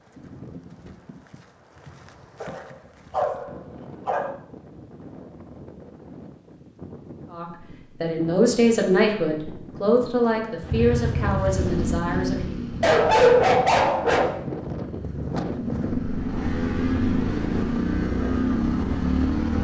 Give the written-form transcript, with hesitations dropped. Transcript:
Talk that in those days of knighthood, clothed alike the fears of cowards and the desires of